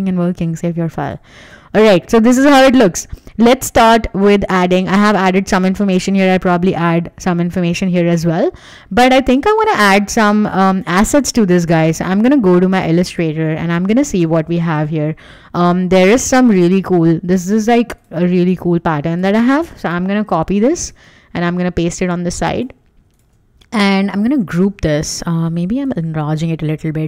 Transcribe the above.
and working. Save your file. Alright, so this is how it looks. Let's start with adding. I have added some information here. I'll probably add some information here as well. But I think I'm going to add some assets to this, guys. So I'm going to go to my Illustrator and I'm going to see what we have here. There is some really cool, this is like a really cool pattern that I have. So I'm going to copy this and I'm going to paste it on the side. And I'm going to group this. Maybe I'm enlarging it a little bit.